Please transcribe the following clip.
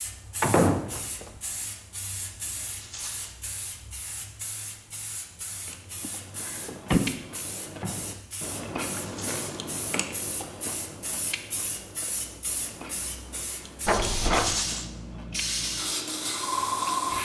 (no speech)